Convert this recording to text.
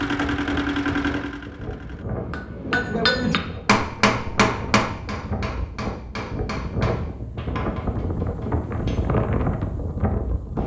Gak lucu.